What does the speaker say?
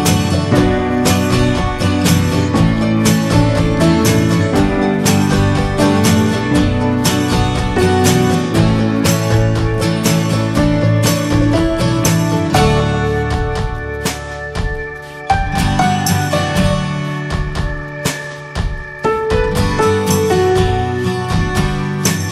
(no speech)